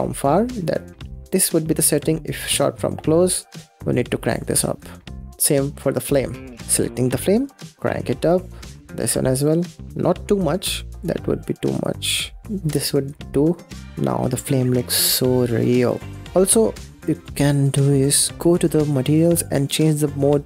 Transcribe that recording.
from far, that this would be the setting. If shot from close, we need to crank this up. Same for the flame. Selecting the flame, crank it up. This one as well, not too much, that would be too much. This would do. Now the flame looks so real. Also, you can do is go to the materials and change the mode